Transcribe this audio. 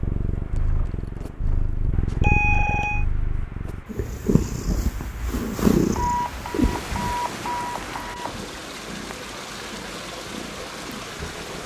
(no speech)